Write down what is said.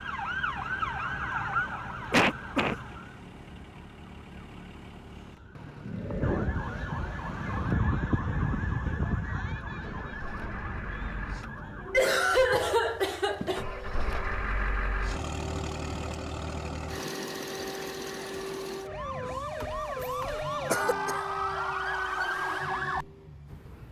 (no speech)